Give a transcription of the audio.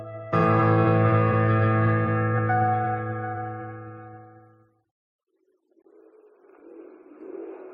(no speech)